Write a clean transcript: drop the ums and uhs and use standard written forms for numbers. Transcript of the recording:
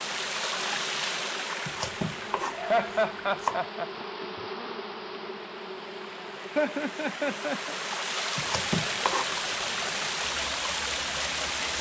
(no speech)